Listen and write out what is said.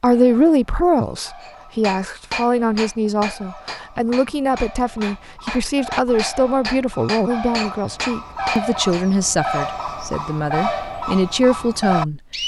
"Are they really pearls?" he asked, falling on his knees also, and looking up at Tephany, he perceived others still more beautiful rolling down the girl's cheek. "One of the children has suffered," said the mother, in a cheerful tone,